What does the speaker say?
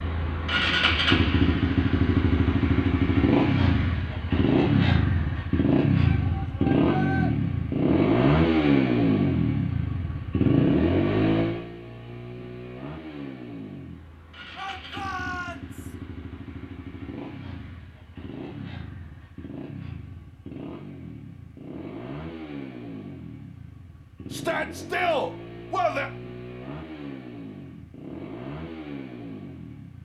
Stand still! Well,